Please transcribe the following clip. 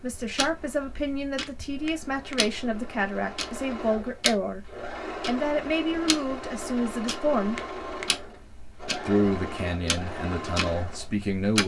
Mr. Sharp is of opinion that the tedious maturation of the cataract is a vulgar error, and that it may be removed as soon as it is formed. Through the canyon and the tunnel, speaking no